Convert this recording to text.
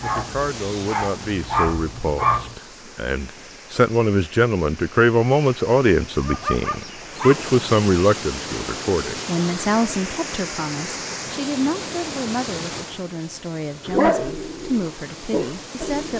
The cardinal would not be so repulsed, and sent one of his gentlemen to crave a moment's audience of the king, which with some reluctance was accorded. When Miss Allison kept her promise, she did not go to her mother with the children's story of Jonesy to move her to pity. She said that